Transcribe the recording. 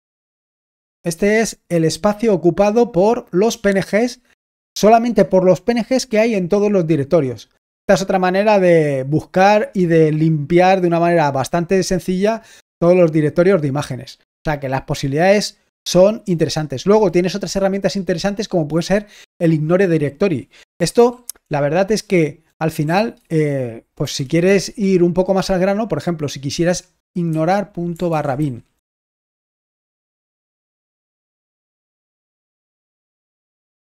Este es el espacio ocupado por los PNGs, solamente por los PNGs que hay en todos los directorios. Esta es otra manera de buscar y de limpiar de una manera bastante sencilla todos los directorios de imágenes. O sea que las posibilidades son interesantes. Luego tienes otras herramientas interesantes como puede ser el Ignore Directory. Esto, la verdad es que al final, pues si quieres ir un poco más al grano, por ejemplo, si quisieras ignorar .bin.